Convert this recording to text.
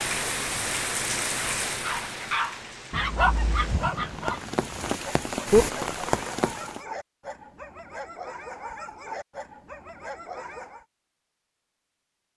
(no speech)